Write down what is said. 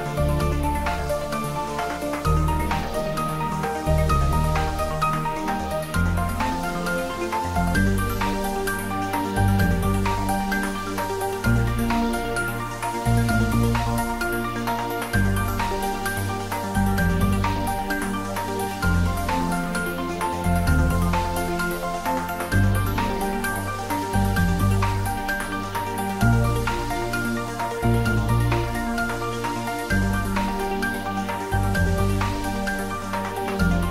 (no speech)